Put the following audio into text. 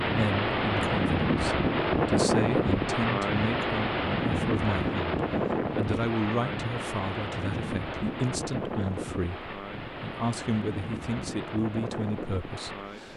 then in confidence, to say I intend to make her an offer of my hand, and that I will write to her father to that effect the instant I am free, and ask him whether he thinks it will be to any purpose,